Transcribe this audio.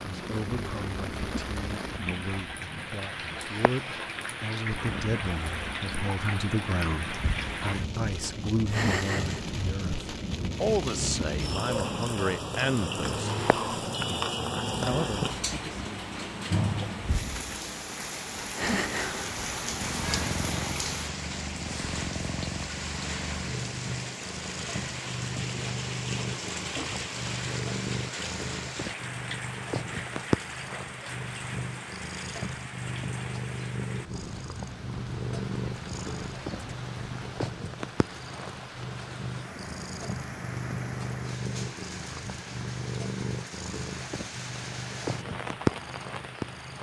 overcome by fatigue and the weight of that wood. As with the dead one that held him to the ground, and ice blew him along the earth. All the same, I'm hungry and thirsty. However,